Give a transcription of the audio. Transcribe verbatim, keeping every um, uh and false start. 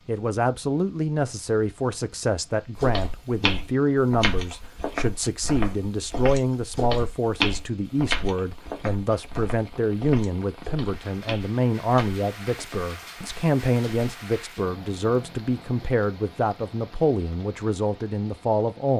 It was absolutely necessary for success that Grant, with inferior numbers, should succeed in destroying the smaller forces to the eastward, and thus prevent their union with Pemberton and the main army at Vicksburg. Its campaign against Vicksburg deserves to be compared with that of Napoleon, which resulted in the fall of Ulm.